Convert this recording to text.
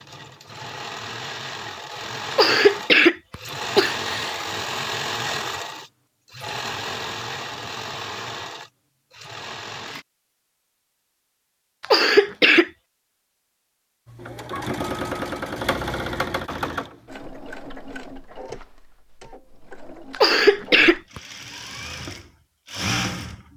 (no speech)